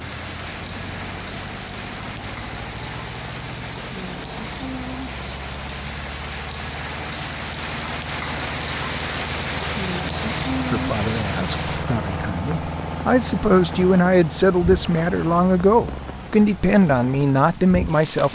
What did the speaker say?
Her father asked, not unkindly. I supposed you and I had settled this matter long ago. You can depend on me not to make myself